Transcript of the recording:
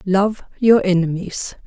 Love your enemies.